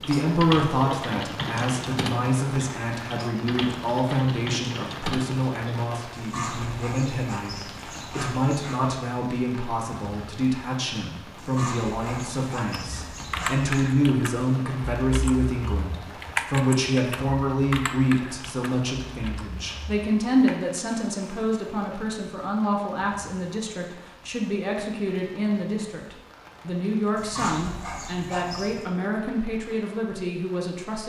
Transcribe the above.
The Emperor thought that, as the demise of his aunt had removed all foundation of personal animosity between him and Henry, it might not now be impossible to detach him from the alliance of France, and to renew his own confederacy with England, from which he had formerly reaped so much advantage. They contended that sentence imposed upon a person for unlawful acts in the district should be executed in the district. The New York Sun, and that great American patriot of liberty who was a trusted